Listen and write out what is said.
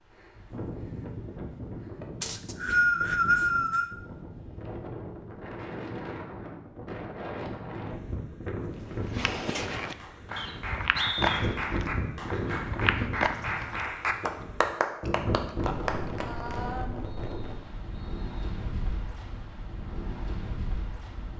Um,